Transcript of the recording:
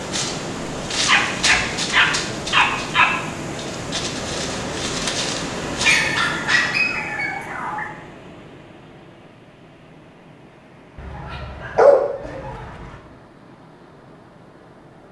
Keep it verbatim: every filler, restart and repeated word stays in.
(no speech)